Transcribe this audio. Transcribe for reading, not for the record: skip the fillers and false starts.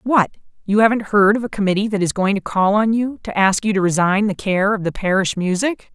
What? You haven't heard of a committee that is going to call on you to ask you to resign the care of the parish music?